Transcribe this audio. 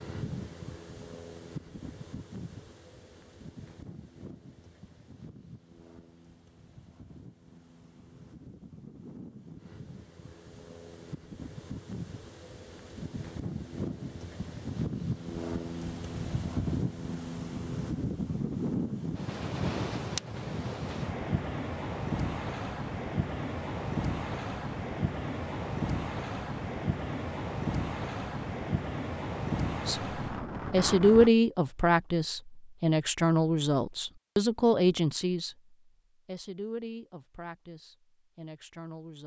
Assiduity of practice and external results. Physical agencies. Assiduity of practice and external results.